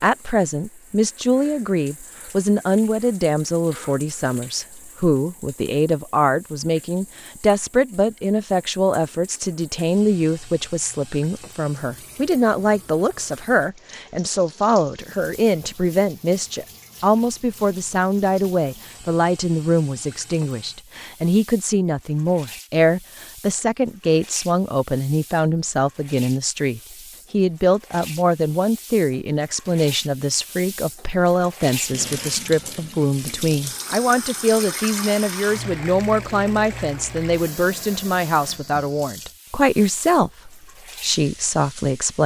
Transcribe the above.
At present, Miss Julia Grebe was an unwedded damsel of 40 summers, who, with the aid of art, was making desperate but ineffectual efforts to detain the youth which was slipping from her. We did not like the looks of her, and so followed her in to prevent mischief. Almost before the sound died away, the light in the room was extinguished, and he could see nothing more, ere the second gate swung open and he found himself again in the street. He had built up more than one theory in explanation of this freak of parallel fences with the strip of gloom between. I want to feel that these men of yours would no more climb my fence than they would burst into my house without a warrant. Quite yourself, she softly explained.